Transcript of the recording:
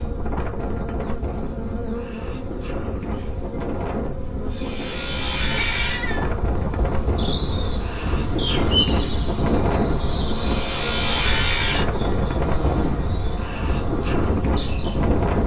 (no speech)